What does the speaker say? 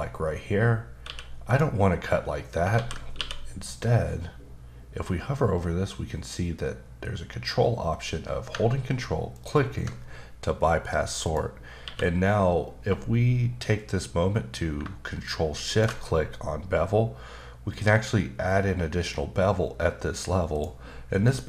like right here. I don't want to cut like that. Instead, if we hover over this, we can see that there's a control option of holding control, clicking to bypass sort. And now if we take this moment to control shift click on bevel, we can actually add in additional bevel at this level. And this